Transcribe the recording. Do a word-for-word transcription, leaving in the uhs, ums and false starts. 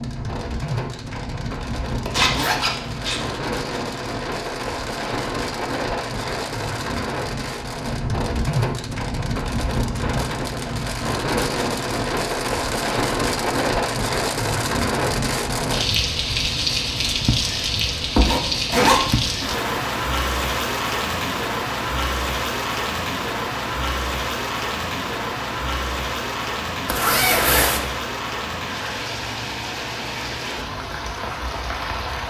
(no speech)